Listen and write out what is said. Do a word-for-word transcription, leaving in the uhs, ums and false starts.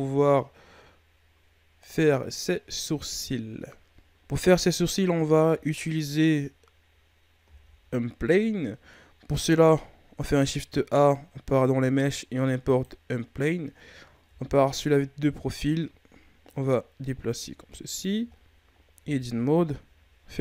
pouvoir faire ses sourcils. Pour faire ses sourcils, on va utiliser un plane. Pour cela, on fait un shift A, on part dans les mèches et on importe un plane. On part sur la deux profils, on va déplacer comme ceci. Edit mode.